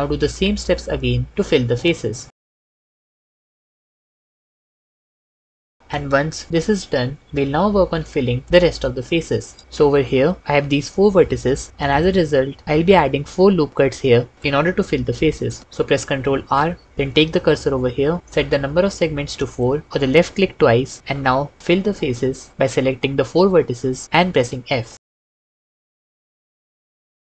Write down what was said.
Now do the same steps again to fill the faces. And once this is done, we'll now work on filling the rest of the faces. So over here, I have these 4 vertices, and as a result, I'll be adding 4 loop cuts here in order to fill the faces. So press Ctrl R, then take the cursor over here, set the number of segments to 4, or the left click twice, and now fill the faces by selecting the 4 vertices and pressing F.